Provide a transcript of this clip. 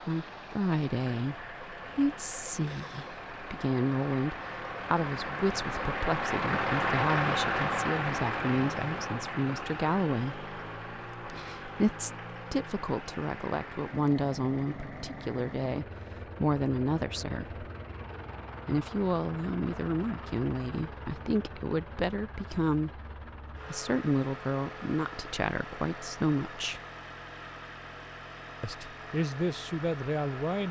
on Friday. Let's see," began Roland, out of his wits with perplexity as to how he should conceal his afternoon's absence from Mr. Galloway. It's difficult to recollect what one does on one particular day more than another, sir. And if you will allow me the remark, young lady, I think it would better become a certain little girl not to chatter quite so much." "Is this Ciudad Real wine